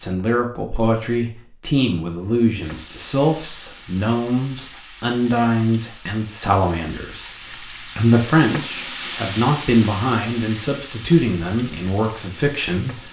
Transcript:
and lyrical poetry teem with allusions to sylphs, gnomes, undines, and salamanders, and the French have not been behind in substituting them in works of fiction